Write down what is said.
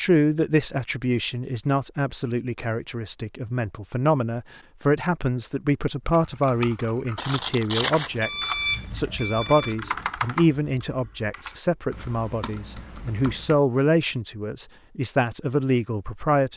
True that this attribution is not absolutely characteristic of mental phenomena, for it happens that we put a part of our ego into material objects, such as our bodies, and even into objects separate from our bodies, and whose sole relation to us is that of a legal proprietor.